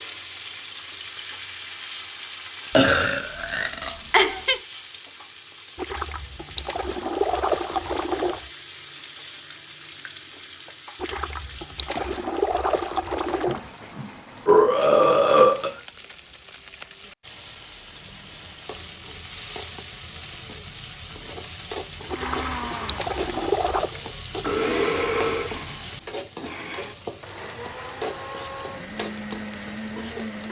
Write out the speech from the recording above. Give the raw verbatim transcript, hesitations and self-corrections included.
(no speech)